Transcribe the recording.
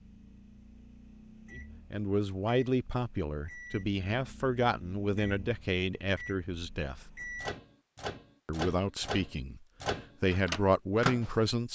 and was widely popular, to be half forgotten within a decade after his death. Without speaking, they had brought wedding presents